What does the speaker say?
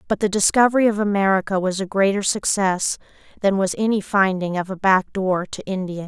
But the discovery of America was a greater success than was any finding of a back door to India.